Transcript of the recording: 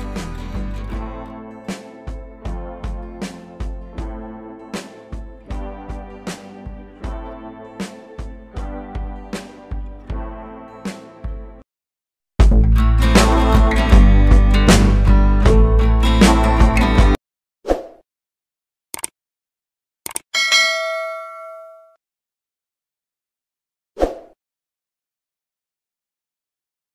(no speech)